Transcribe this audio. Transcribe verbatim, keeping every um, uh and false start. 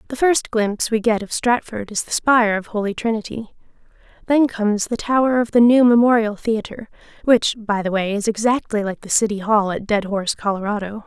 The first glimpse we get of Stratford is the spire of Holy Trinity. Then comes the tower of the new Memorial Theater, which, by the way, is exactly like the City Hall at Dead Horse, Colorado.